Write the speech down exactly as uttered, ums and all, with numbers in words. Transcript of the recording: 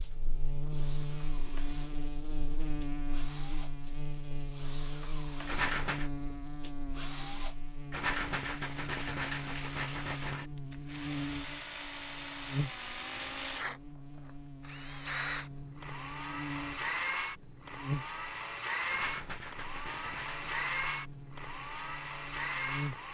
(no speech)